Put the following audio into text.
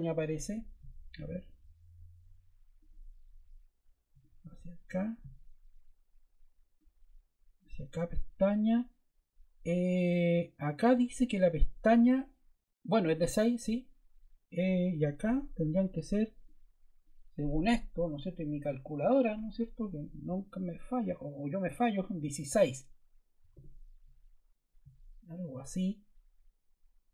me aparece, a ver, hacia acá, pestaña, acá dice que la pestaña, bueno, es de 6, sí, y acá tendrían que ser, según esto, ¿no es cierto?, en mi calculadora, ¿no es cierto?, que nunca me falla, o yo me fallo, 16, algo así.